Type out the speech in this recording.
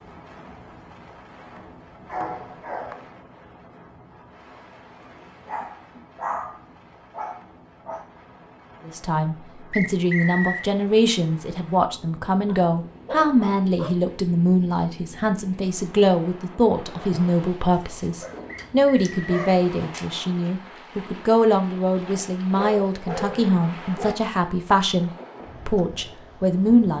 This time, considering the number of generations it had watched them come and go, how manly he looked in the moonlight, his handsome face aglow with the thought of his noble purposes. Nobody could be very dangerous, she knew, who could go along the road whistling My Old Kentucky Home in such a happy fashion. Porch, where the moonlight